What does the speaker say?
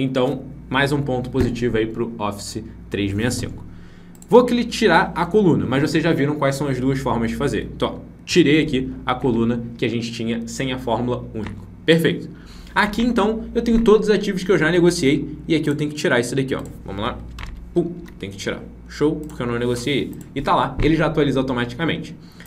Então, mais um ponto positivo aí para o Office 365. Vou tirar a coluna, mas vocês já viram quais são as duas formas de fazer. Então, tirei aqui a coluna que a gente tinha sem a fórmula único. Perfeito. Aqui, então, eu tenho todos os ativos que eu já negociei e aqui eu tenho que tirar isso daqui, ó. Vamos lá. Tem que tirar. Show, porque eu não negociei. E tá lá, ele já atualiza automaticamente.